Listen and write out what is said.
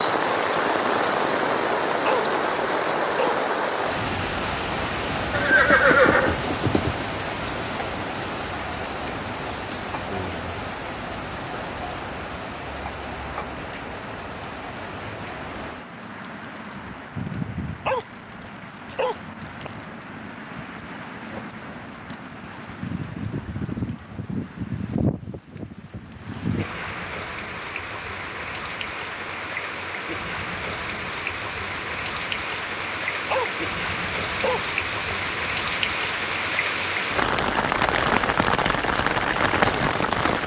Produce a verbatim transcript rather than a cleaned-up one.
(no speech)